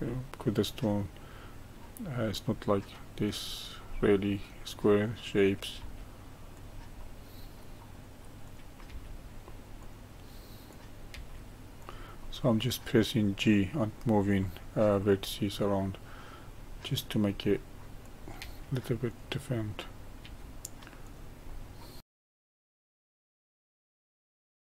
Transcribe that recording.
with the stone. It's not like this really square shapes. So I'm just pressing G and moving vertices around just to make it a little bit different.